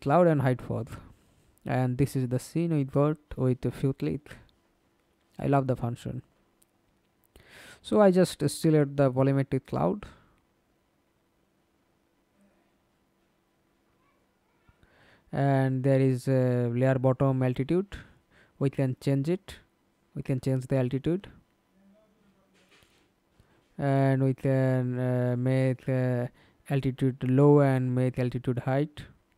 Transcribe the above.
cloud and height path. And this is the scene we got with a few clicks. I love the function. So I just select the volumetric cloud. And there is a layer bottom altitude. We can change it. We can change the altitude. And we can make altitude low and make altitude height.